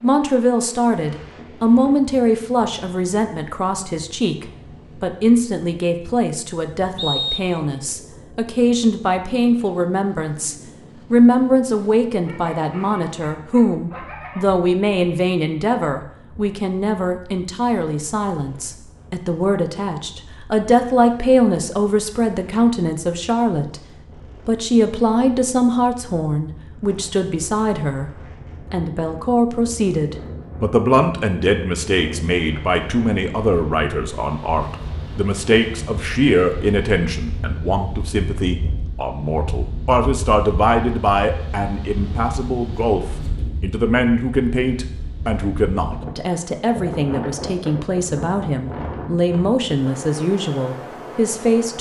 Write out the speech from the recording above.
Montraville started. A momentary flush of resentment crossed his cheek, but instantly gave place to a death-like paleness, occasioned by painful remembrance awakened by that monitor whom, though we may in vain endeavor, we can never entirely silence. At the word attached, a death-like paleness overspread the countenance of Charlotte, but she applied to some hartshorn which stood beside her, and Belcour proceeded. But the blunt and dead mistakes made by too many other writers on art, the mistakes of sheer inattention and want of sympathy, are mortal. Artists are divided by an impassable gulf into the men who can paint and who cannot. As to everything that was taking place about him, lay motionless as usual, his face